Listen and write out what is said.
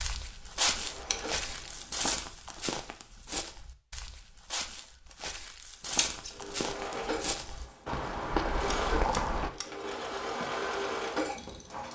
(no speech)